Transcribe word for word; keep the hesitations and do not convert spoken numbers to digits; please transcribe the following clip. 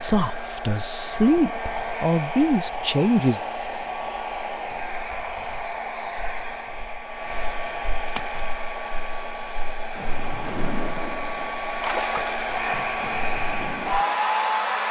soft as sleep are these changes.